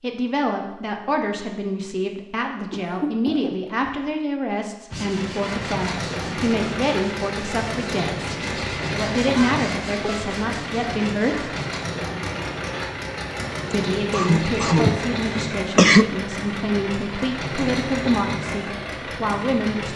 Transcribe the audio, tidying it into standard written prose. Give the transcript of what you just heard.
It developed that orders had been received at the jail immediately after their arrests and before the trial to make ready for the suffragettes. What did it matter that their case had not yet been heard? Did he agree to expose the administration's weakness in claiming complete political democracy, while women were